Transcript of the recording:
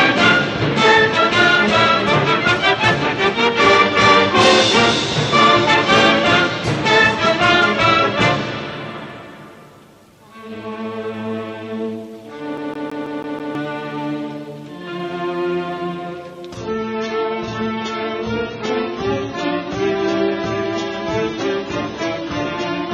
(no speech)